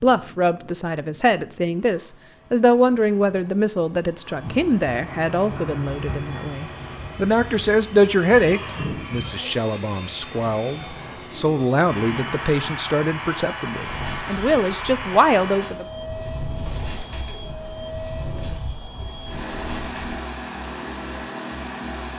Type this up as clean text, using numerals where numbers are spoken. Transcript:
Bluff rubbed the side of his head at seeing this, as though wondering whether the missile that had struck him there had also been loaded in that way. "The doctor says, does your head ache?" Mrs. Schallibaum squalled, so loudly that the patient started perceptibly. "And Will is just wild over the..."